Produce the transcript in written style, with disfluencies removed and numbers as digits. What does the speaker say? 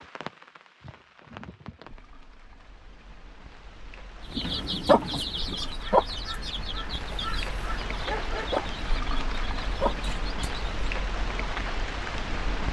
(no speech)